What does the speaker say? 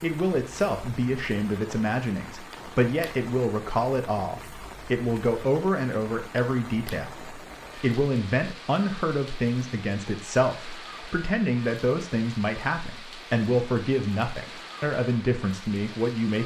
It will itself be ashamed of its imaginings, but yet it will recall it all. It will go over and over every detail. It will invent unheard of things against itself, pretending that those things might happen, and will forgive nothing. Of indifference to me what you may